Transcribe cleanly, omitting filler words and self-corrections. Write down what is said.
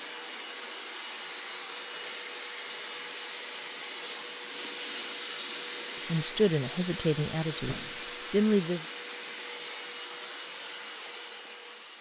and stood in a hesitating attitude, dimly visible.